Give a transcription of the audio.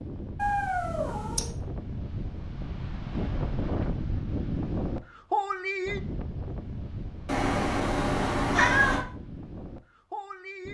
(no speech)